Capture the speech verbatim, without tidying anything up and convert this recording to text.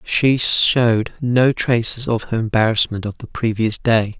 She showed no traces of her embarrassment of the previous day.